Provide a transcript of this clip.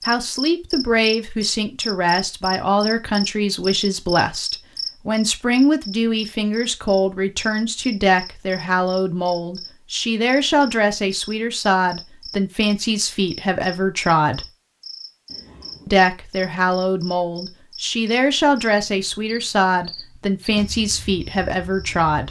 How sleep the brave who sink to rest by all their country's wishes blessed, when spring with dewy fingers cold returns to deck their hallowed mold. She there shall dress a sweeter sod than fancy's feet have ever trod. Deck their hallowed mold. She there shall dress a sweeter sod than fancy's feet have ever trod.